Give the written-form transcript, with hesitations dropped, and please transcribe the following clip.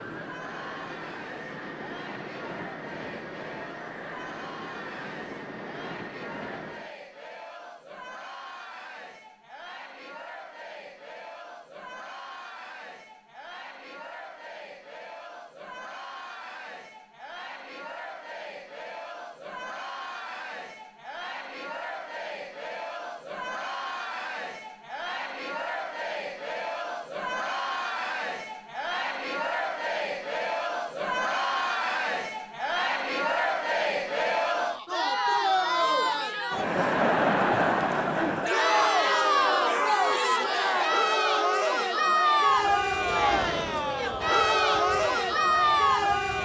(no speech)